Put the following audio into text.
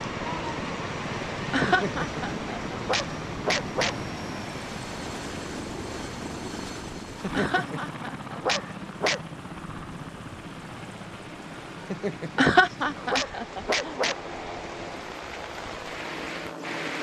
(no speech)